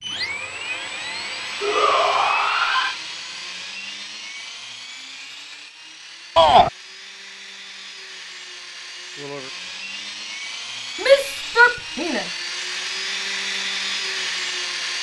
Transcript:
Oh! Mr. Penis!